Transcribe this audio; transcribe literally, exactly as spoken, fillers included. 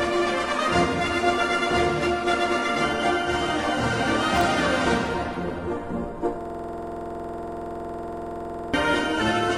(no speech)